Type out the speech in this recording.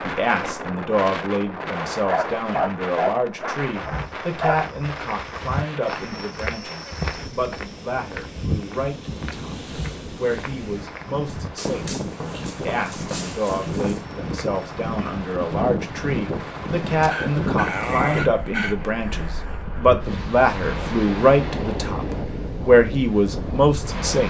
The ass and the dog laid themselves down under a large tree. The cat and the cock climbed up into the branches, but the latter flew right to the top, where he was most safe. The ass and the dog laid themselves down under a large tree. The cat and the cock climbed up into the branches, but the latter flew right to the top, where he was most safe.